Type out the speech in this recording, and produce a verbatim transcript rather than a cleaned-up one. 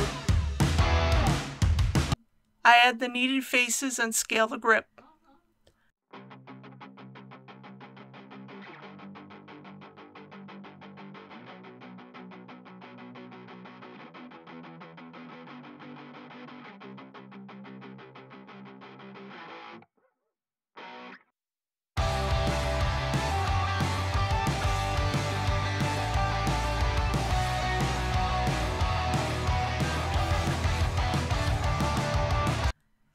I add the needed faces and scale the grip.